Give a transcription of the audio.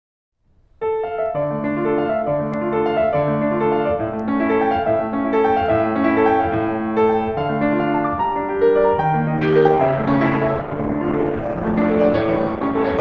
(no speech)